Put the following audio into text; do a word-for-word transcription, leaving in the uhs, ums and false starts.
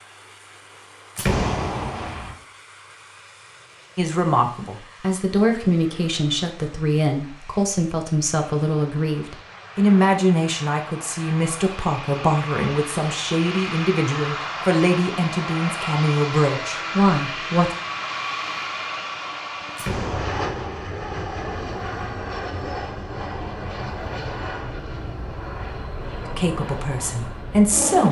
is remarkable. As the door of communication shut the three in, Coulson felt himself a little aggrieved. In imagination, I could see Mister Parker bartering with some shady individual for Lady Enterdean's cameo brooch. Why? What? A capable person, and so